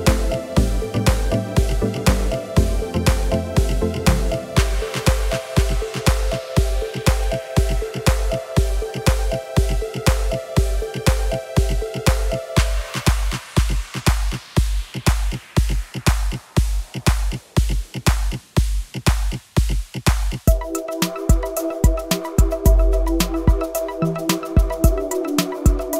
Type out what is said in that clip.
(no speech)